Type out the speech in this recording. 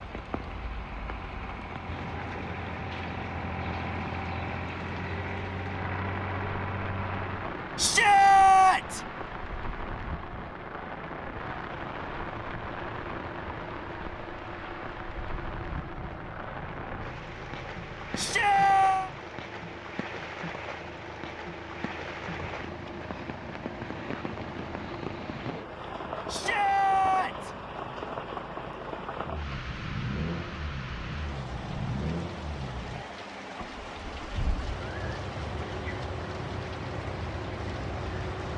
Shit! Shit!